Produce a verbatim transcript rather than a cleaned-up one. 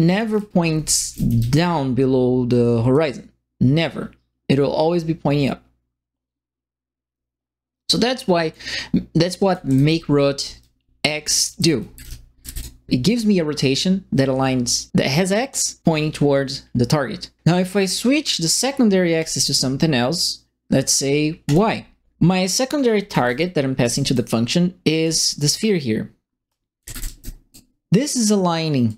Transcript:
never points down below the horizon. Never. It will always be pointing up. So that's why, that's what make rot X do. It gives me a rotation that aligns, that has X pointing towards the target. Now, if I switch the secondary axis to something else, let's say Y. My secondary target that I'm passing to the function is the sphere here. This is aligning